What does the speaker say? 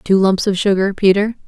2 lumps of sugar, Peter.